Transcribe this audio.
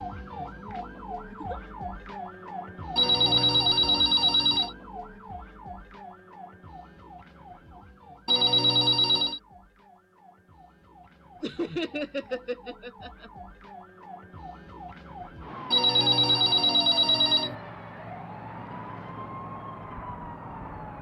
(no speech)